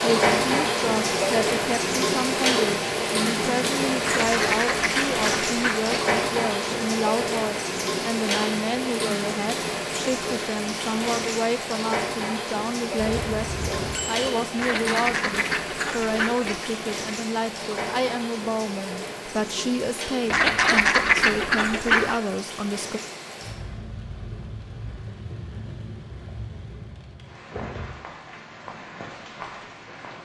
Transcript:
They refused that the captain come from it, and he presently cried out 2 or 3 words of Welsh in a loud voice, and the 9 men who were ahead shifted them somewhat away from us to lead down the glade westward. I was near the water, for I know the ticket, and in Lightfoot I am a bowman. But she escaped, and so came to the others on the scope.